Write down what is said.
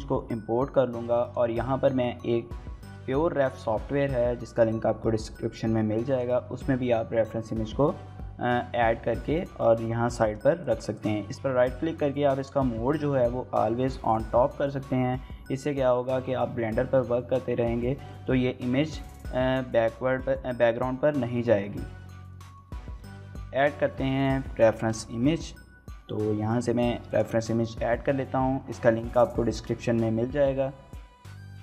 इसको इंपोर्ट कर लूँगा और यहाँ पर मैं एक प्योर रेफ सॉफ्टवेयर है जिसका लिंक आपको डिस्क्रिप्शन में मिल जाएगा, उसमें भी आप रेफरेंस इमेज को ऐड करके और यहाँ साइड पर रख सकते हैं। इस पर राइट क्लिक करके आप इसका मोड जो है वो ऑलवेज़ ऑन टॉप कर सकते हैं। इससे क्या होगा कि आप ब्लेंडर पर वर्क करते रहेंगे तो ये इमेज बैकग्राउंड पर नहीं जाएगी। ऐड करते हैं रेफरेंस इमेज, तो यहाँ से मैं रेफरेंस इमेज ऐड कर लेता हूँ। इसका लिंक आपको डिस्क्रिप्शन में मिल जाएगा।